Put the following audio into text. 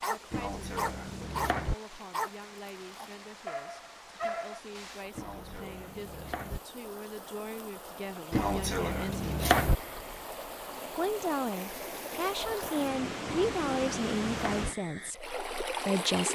all upon the young lady Brenda Hills to think Elsie Grayson was paying a visit, and the two were in the drawing room together when the young man entered. $1. Cash on hand, $3.85. Read Jessica.